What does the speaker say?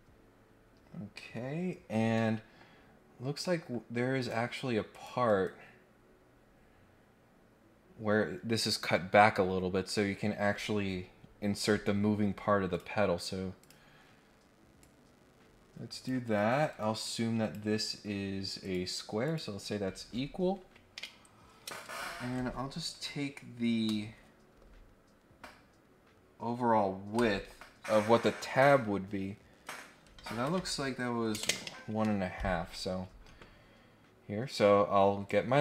Okay, and looks like there is actually a part where this is cut back a little bit, so you can actually insert the moving part of the pedal. So let's do that. I'll assume that this is a square, so let's say that's equal. And I'll just take the overall width of what the tab would be. So that looks like that was 1.5. So here, so I'll get my